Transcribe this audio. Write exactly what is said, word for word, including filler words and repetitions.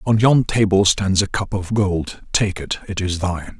On yon table stands a cup of gold. Take it, it is thine.